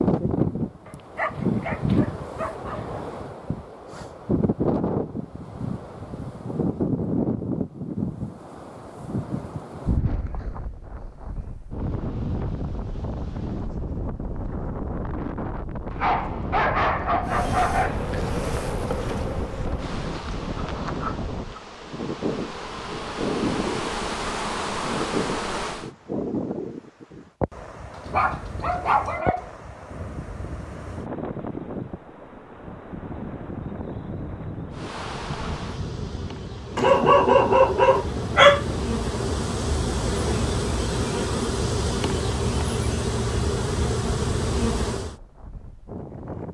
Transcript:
(no speech)